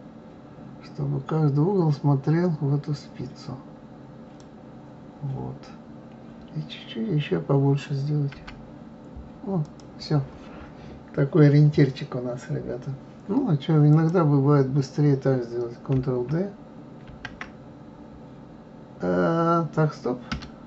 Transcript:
чтобы каждый угол смотрел в эту спицу. Вот. И чуть-чуть еще побольше сделать. О, все. Такой ориентирчик у нас, ребята. Ну, а что, иногда бывает быстрее так сделать. Ctrl-D. Так, стоп.